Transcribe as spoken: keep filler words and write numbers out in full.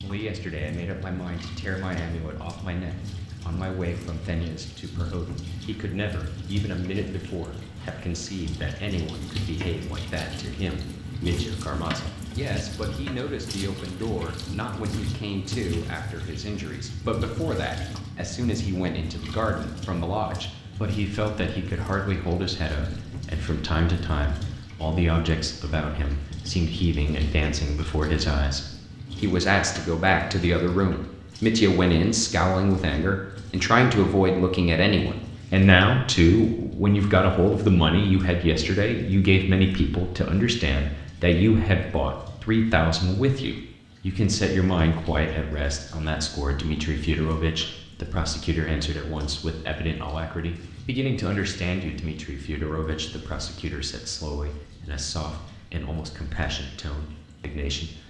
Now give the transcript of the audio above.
Only yesterday I made up my mind to tear my amulet off my neck on my way from Fenias to Perhodan. He could never, even a minute before, have conceived that anyone could behave like that to him, Mitya Karamazov. Yes, but he noticed the open door, not when he came to after his injuries, but before that, as soon as he went into the garden from the lodge. But he felt that he could hardly hold his head up, and from time to time, all the objects about him seemed heaving and dancing before his eyes. He was asked to go back to the other room. Mitya went in, scowling with anger, and trying to avoid looking at anyone. And now, too, when you've got a hold of the money you had yesterday, you gave many people to understand that you had bought three thousand with you. You can set your mind quite at rest on that score, Dmitry Fyodorovich, the prosecutor answered at once with evident alacrity. Beginning to understand you, Dmitry Fyodorovich, the prosecutor said slowly, in a soft and almost compassionate tone. Ignatian,